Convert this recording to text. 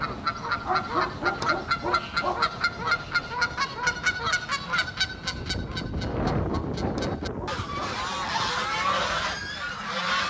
(no speech)